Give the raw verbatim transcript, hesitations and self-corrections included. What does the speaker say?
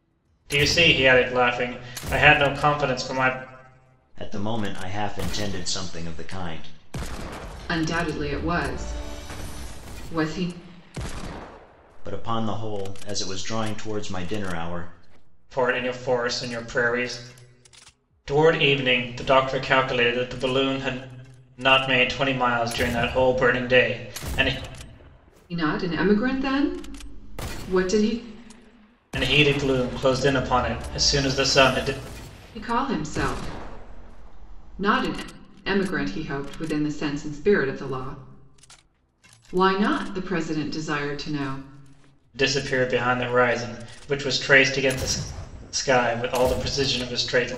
Do you see, he added, laughing, I had no confidence for my... At the moment, I half intended something of the kind. Undoubtedly it was. Was he? But upon the whole, as it was drawing towards my dinner hour... Pour it in your forests and your prairies. Toward evening, the doctor calculated that the balloon had not made twenty miles during that whole burning day, and he... Not an emigrant, then? What did he... And a heated gloom closed in upon it as soon as the sun had... He call himself. Not an emigrant, he hoped, within the sense and spirit of the law. Why not, the President desired to know. Disappeared behind the horizon, which was traced against the sky with all the precision of a straight line.